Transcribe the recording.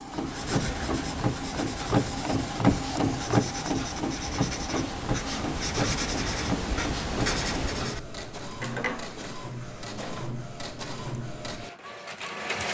(no speech)